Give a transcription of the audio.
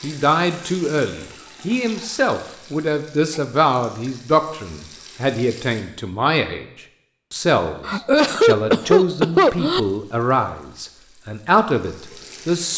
He died too early. He himself would have disavowed his doctrine had he attained to my age. Cells shall a chosen people arise, and out of it the